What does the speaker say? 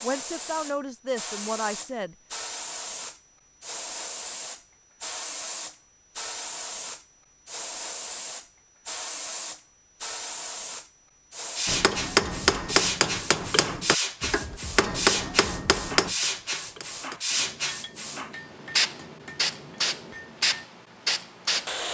Whence if thou notest this and what I said?